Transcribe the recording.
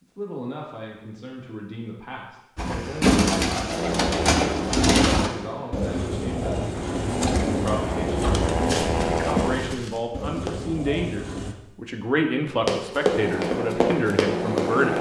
Little enough I am concerned to redeem the past. Operation involved unforeseen dangers, which a great influx of spectators would have hindered him from averting.